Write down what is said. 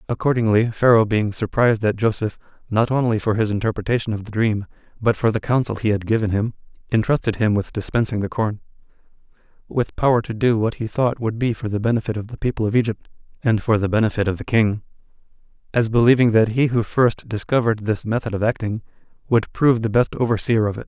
Accordingly, Pharaoh, being surprised at Joseph, not only for his interpretation of the dream, but for the counsel he had given him, entrusted him with dispensing the corn, with power to do what he thought would be for the benefit of the people of Egypt, and for the benefit of the king, as believing that he who first discovered this method of acting would prove the best overseer of it.